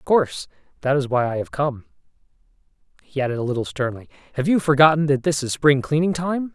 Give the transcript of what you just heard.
"Of course, that is why I have come." He added a little sternly, "Have you forgotten that this is spring cleaning time?"